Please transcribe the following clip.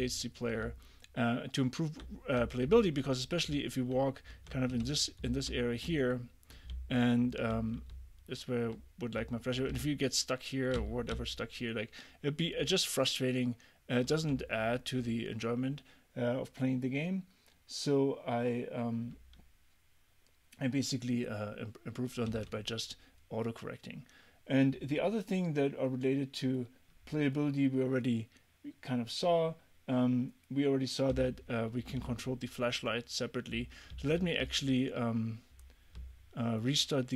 HC player to improve playability, because especially if you walk kind of in this area here, and that's where I would like my pressure. If you get stuck here or whatever stuck here, like it'd be just frustrating. It doesn't add to the enjoyment of playing the game. So I basically improved on that by just auto-correcting. And the other thing that are related to playability, we already kind of saw. We already saw that we can control the flashlight separately. So let me actually restart the